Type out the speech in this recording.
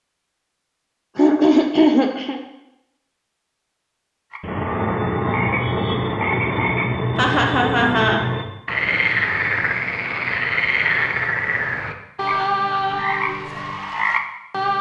Ha ha ha ha ha.